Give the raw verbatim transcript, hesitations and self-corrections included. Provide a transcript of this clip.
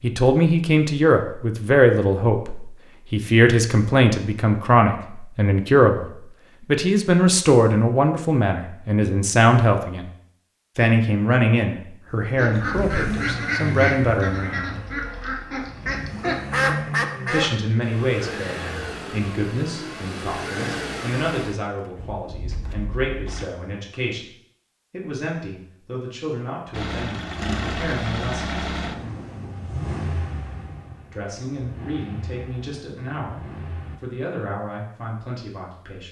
He told me he came to Europe with very little hope. He feared his complaint had become chronic and incurable, but he has been restored in a wonderful manner and is in sound health again." Fanny came running in, her hair in curl papers, some bread and butter in her hand. "Efficient in many ways, Carol. In goodness, in confidence, and in other desirable qualities, and greatly so in education. It was empty, though the children ought to have been preparing their lessons. Dressing and reading take me just an hour. For the other hour I find plenty of occupation.